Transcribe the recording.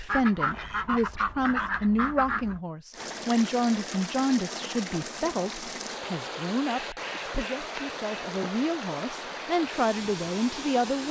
defendant who was promised a new rocking horse when Jaundice and Jaundice should be settled, has grown up, possessed himself of a real horse, and trotted away into the other